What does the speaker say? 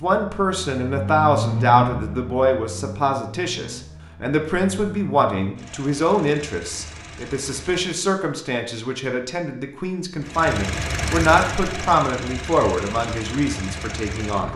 1 person in 1,000 doubted that the boy was supposititious, and the prince would be wanting, to his own interests, if the suspicious circumstances which had attended the queen's confinement were not put prominently forward among his reasons for taking arms.